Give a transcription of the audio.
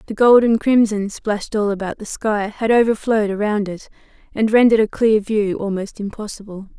The gold and crimson, splashed all about the sky, had overflowed around it, and rendered a clear view almost impossible.